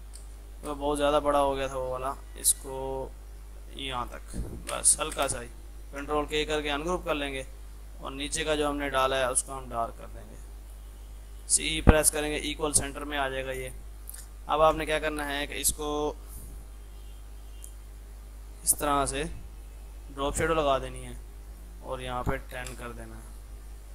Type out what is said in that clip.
वह बहुत ज़्यादा बड़ा हो गया था वो वाला, इसको यहाँ तक बस हल्का सा ही कंट्रोल के करके अनग्रुप कर लेंगे और नीचे का जो हमने डाला है उसको हम डार्क कर देंगे। सी प्रेस करेंगे, इक्वल सेंटर में आ जाएगा ये। अब आपने क्या करना है कि इसको इस तरह से ड्रॉप शेडो लगा देनी है और यहाँ पे 10 कर देना है।